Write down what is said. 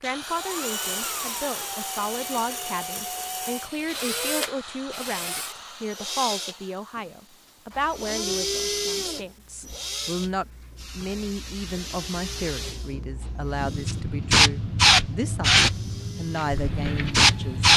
Grandfather Lincoln had built a solid log cabin and cleared a field or two around it near the falls of the Ohio, about where Louisville now stands. Will not many even of my fairest readers allow this to be true? This I and neither gain riches